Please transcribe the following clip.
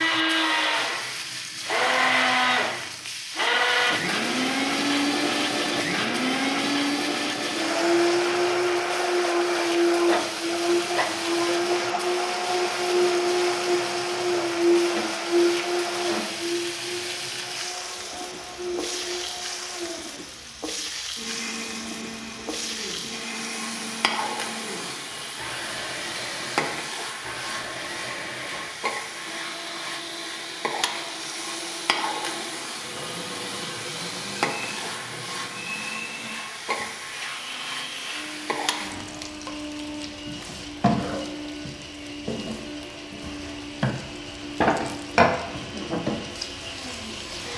(no speech)